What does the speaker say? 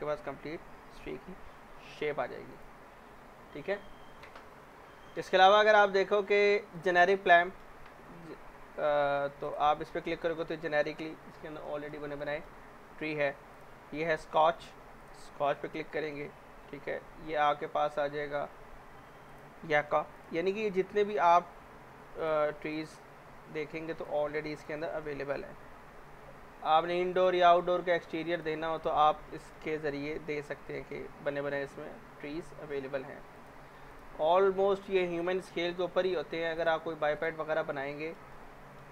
के पास complete sphere की shape आ जाएगी। ठीक है, इसके अलावा अगर आप देखो कि जेनेरिक प्लान, तो आप इस पर क्लिक करोगे तो जेनेरिकली इसके अंदर ऑलरेडी बने बनाए ट्री है। ये है स्कॉच पे क्लिक करेंगे। ठीक है, ये आपके पास आ जाएगा याका, यानी कि जितने भी आप ट्रीज़ देखेंगे तो ऑलरेडी इसके अंदर अवेलेबल है। आपने इंडोर या आउटडोर का एक्सटीरियर देना हो तो आप इसके ज़रिए दे सकते हैं कि बने बनाए इसमें ट्रीज़ अवेलेबल हैं। ऑलमोस्ट ये ह्यूमन स्केल के ऊपर ही होते हैं। अगर आप कोई बाइपेड वगैरह बनाएंगे